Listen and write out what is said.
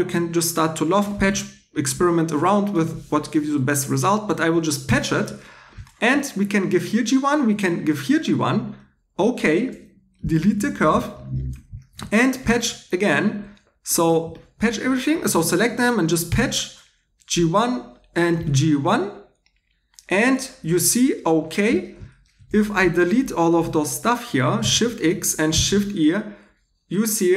You can just start to love patch, experiment around with what gives you the best result, but I will just patch it. And we can give here G1, we can give here G1. Okay, delete the curve and patch again. So patch everything, so select them and just patch G1 and G1. And you see, okay, if I delete all of those stuff here, Shift X and Shift E, you see